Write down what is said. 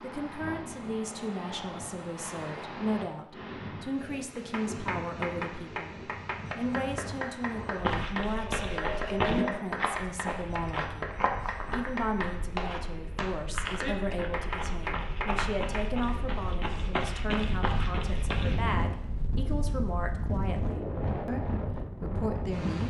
The concurrence of these two national assemblies served, no doubt, to increase the king's power over the people, and raised him to an authority more absolute than any prince in a simple monarchy, even by means of military force, is ever able to attain. When she had taken off her bonnet and was turning out the contents of her bag, Eagles remarked quietly, "Report their needs."